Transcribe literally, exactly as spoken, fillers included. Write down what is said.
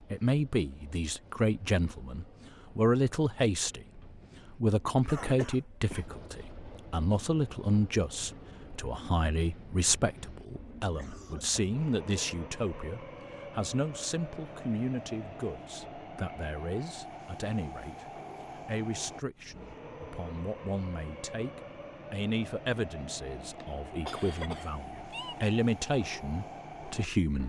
It may be these great gentlemen were a little hasty, with a complicated difficulty, and not a little unjust to a highly respectable element. It would seem that this utopia has no simple community of goods, that there is, at any rate, a restriction upon what one may take, a need for evidences of equivalent value, a limitation to human